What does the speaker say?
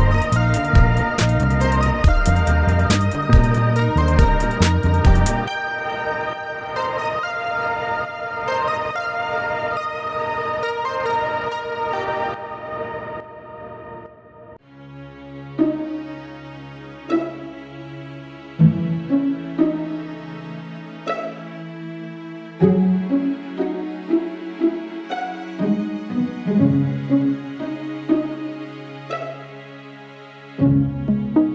(no speech)